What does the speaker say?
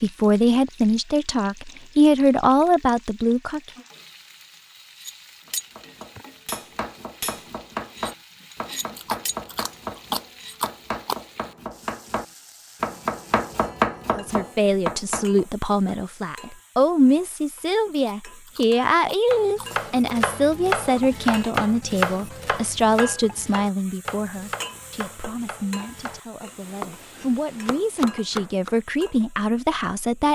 Before they had finished their talk, he had heard all about the blue cockade. Her failure to salute the palmetto flag. "Oh, Mrs. Sylvia, here I is!" And as Sylvia set her candle on the table, Estralla stood smiling before her. She had promised not to tell of the letter, and what reason could she give for creeping out of the house at that